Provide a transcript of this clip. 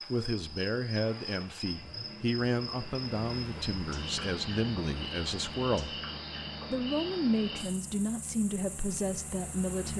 With his bare head and feet, he ran up and down the timbers as nimbly as a squirrel. The Roman matrons do not seem to have possessed that military